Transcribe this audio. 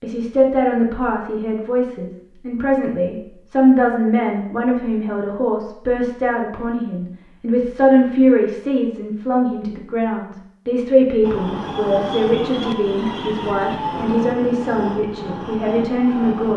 As he stepped out on the path he heard voices, and presently some dozen men, one of whom held a horse, burst out upon him, and with sudden fury seized and flung him to the ground. These three people were Sir Richard Devine, his wife, and his only son Richard, who had returned from abroad